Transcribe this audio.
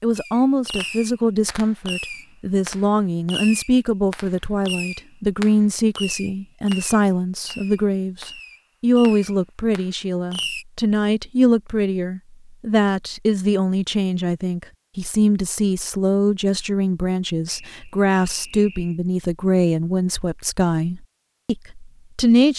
It was almost a physical discomfort, this longing unspeakable for the twilight, the green secrecy, and the silence of the graves. You always look pretty, Sheila. Tonight, you look prettier. That is the only change, I think. He seemed to see slow, gesturing branches, grass stooping beneath a gray and windswept sky. Speak. To nature